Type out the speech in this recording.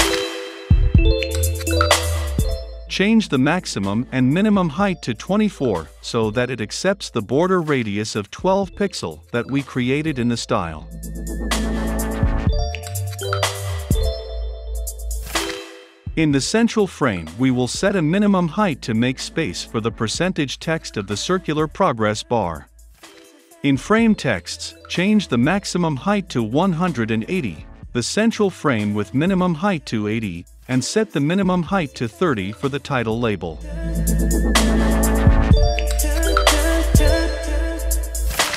Change the maximum and minimum height to 24 so that it accepts the border radius of 12 pixels that we created in the style. In the central frame, we will set a minimum height to make space for the percentage text of the circular progress bar. In frame texts, change the maximum height to 180, the central frame with minimum height to 80, and set the minimum height to 30 for the title label.